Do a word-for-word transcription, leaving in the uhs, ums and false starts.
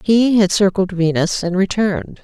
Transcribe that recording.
He had circled Venus and returned.